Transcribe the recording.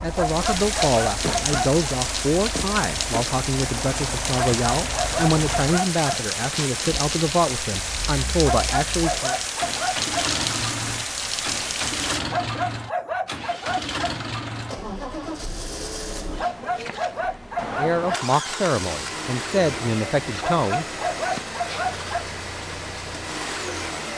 At the Rockabille Fall Raffle, I dozed off 4 times while talking with the Duchess of Crown Royale, and when the Chinese ambassador asked me to sit out of the vault with him, I'm told I actually can't. Air of mock ceremony, and said in an affected tone,